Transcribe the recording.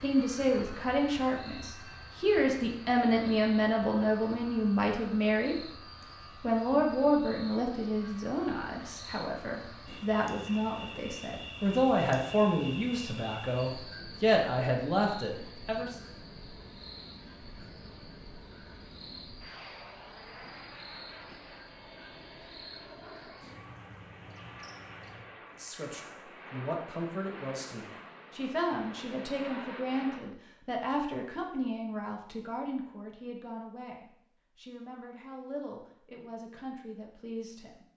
to say with cutting sharpness, "Here is the eminently amenable nobleman you might have married." When Lord Warburton lifted his own eyes, however, that was not what they said. For though I had formerly used tobacco, yet I had left it ever Scripture, and what comfort it was to me. She found she had taken for granted that after accompanying Ralph to Gardencourt he had gone away. She remembered how little it was a country that pleased him.